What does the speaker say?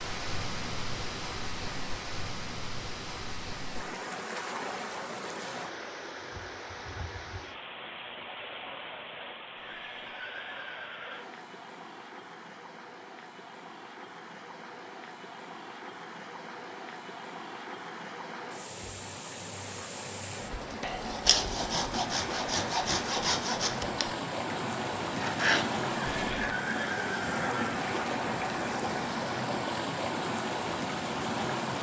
(no speech)